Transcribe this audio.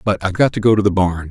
but I've got to go to the barn.